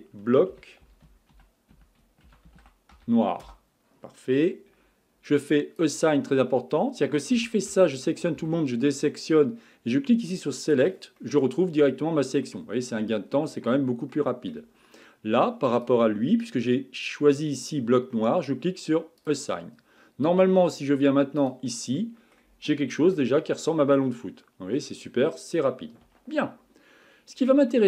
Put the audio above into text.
bloc noir. Parfait. Je fais assign, très important. C'est-à-dire que si je fais ça, je sélectionne tout le monde, je désélectionne, et je clique ici sur Select, je retrouve directement ma sélection. Vous voyez, c'est un gain de temps, c'est quand même beaucoup plus rapide. Là, par rapport à lui, puisque j'ai choisi ici bloc noir, je clique sur Assign. Normalement, si je viens maintenant ici, j'ai quelque chose déjà qui ressemble à un ballon de foot. Vous voyez, c'est super, c'est rapide. Bien. Ce qui va m'intéresser,